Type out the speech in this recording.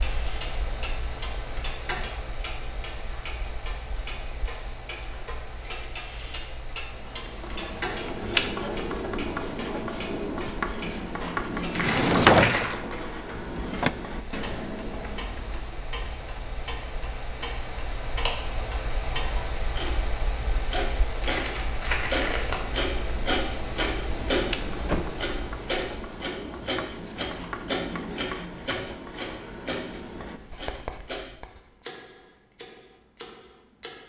(no speech)